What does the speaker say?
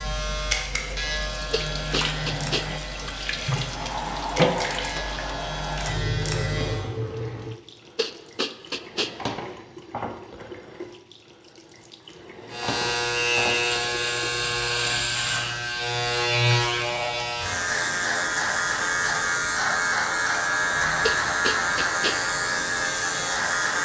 (no speech)